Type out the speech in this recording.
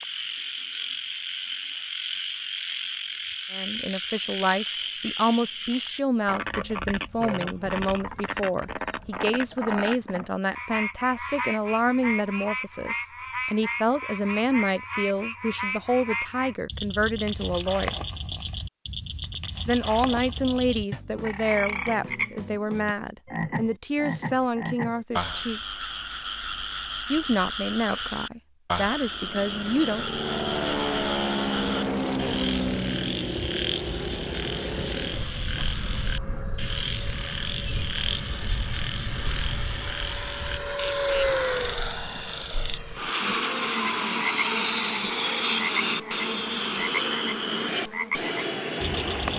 And in official life, the almost bestial mouth which had been foaming but a moment before. He gazed with amazement on that fantastic and alarming metamorphosis, and he felt as a man might feel who should behold a tiger converted into a lawyer. Then all knights and ladies that were there wept as they were mad, and the tears fell on King Arthur's cheeks. You've not made an outcry. That is because you don't...